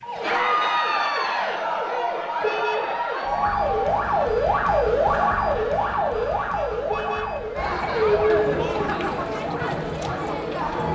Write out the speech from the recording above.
(no speech)